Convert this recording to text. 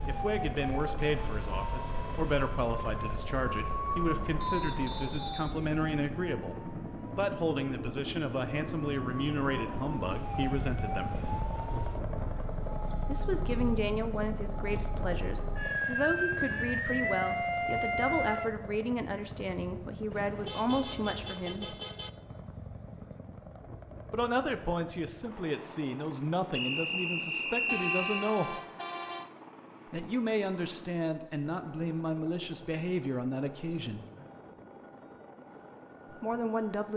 If Wegg had been worse paid for his office, or better qualified to discharge it, he would have considered these visits complimentary and agreeable. But holding the position of a handsomely remunerated humbug, he resented them. This was giving Daniel one of his greatest pleasures. Though he could read pretty well, yet the double effort of reading and understanding what he read was almost too much for him. But on other points he is simply at sea, knows nothing, and doesn't even suspect that he doesn't know. That you may understand and not blame my malicious behavior on that occasion. More than one doublet